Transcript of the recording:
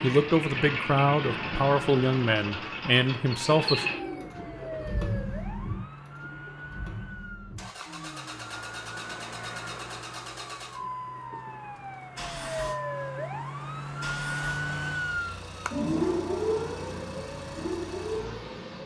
He looked over the big crowd of powerful young men, and himself was...